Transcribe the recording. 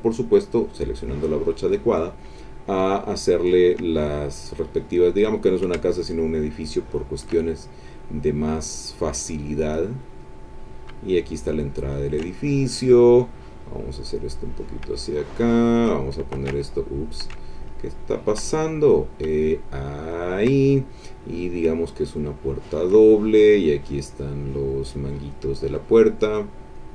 por supuesto, seleccionando la brocha adecuada, a hacerle las respectivas, digamos que no es una casa sino un edificio por cuestiones de más facilidad. Y aquí está la entrada del edificio. Vamos a hacer esto un poquito hacia acá, vamos a poner esto, ¿qué está pasando? Ahí, y digamos que es una puerta doble, y aquí están los manguitos de la puerta.